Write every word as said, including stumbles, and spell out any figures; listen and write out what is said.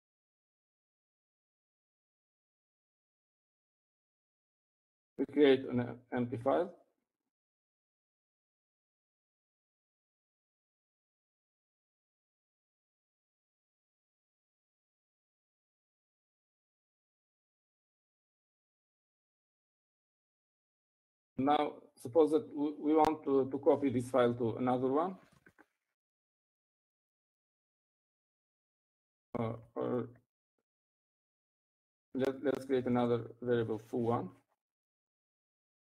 We create an empty file. Now, suppose that we want to, to copy this file to another one. Uh, or let, let's create another variable foo one.